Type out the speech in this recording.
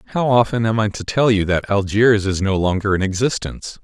How often am I to tell you that Algiers is no longer in existence?